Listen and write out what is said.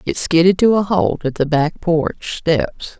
It skidded to a halt at the back porch steps.